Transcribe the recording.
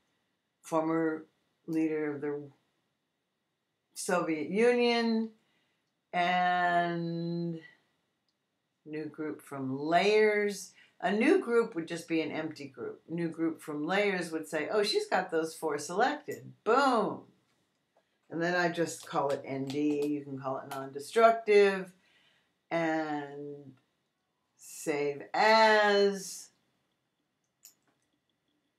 former leader of the Soviet Union, and new group from Layers. A new group would just be an empty group. New group from Layers would say, oh, she's got those 4 selected. Boom. And then I just call it ND. You can call it non-destructive. And save as.